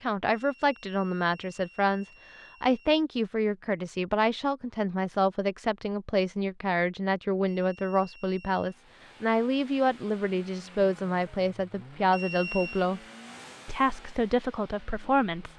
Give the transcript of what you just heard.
Count, I've reflected on the matter, said Franz. I thank you for your courtesy, but I shall content myself with accepting a place in your carriage and at your window at the Rospoli Palace, and I leave you at liberty to dispose of my place at the Piazza del Popolo. Task so difficult of performance,